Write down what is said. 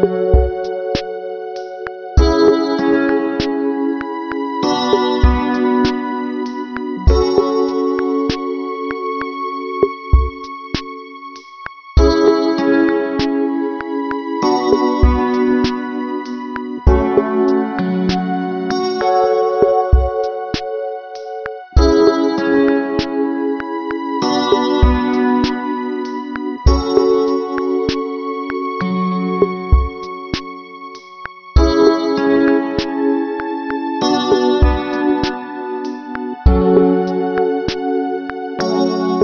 (no speech)